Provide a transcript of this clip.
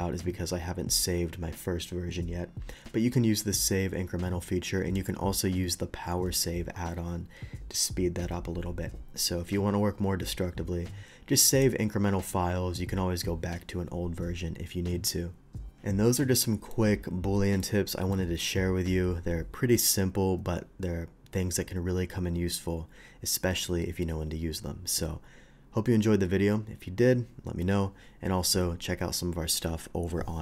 is because I haven't saved my first version yet. But you can use the save incremental feature, and you can also use the power save add-on to speed that up a little bit. So if you want to work more destructively, just save incremental files. You can always go back to an old version if you need to. And those are just some quick Boolean tips I wanted to share with you. They're pretty simple, but they're things that can really come in useful, especially if you know when to use them. So hope you enjoyed the video. If you did, let me know, and also check out some of our stuff over on